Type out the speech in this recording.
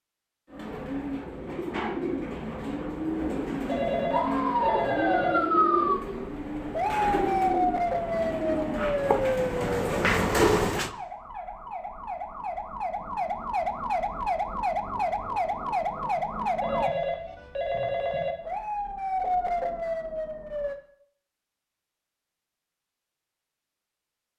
(no speech)